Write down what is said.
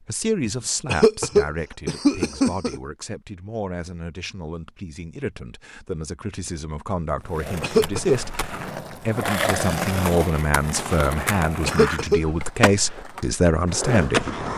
A series of slaps directed at Pig's body were accepted more as an additional and pleasing irritant than as a criticism of conduct or a hint to desist. Evidently something more than a man's firm hand was needed to deal with the case, is their understanding.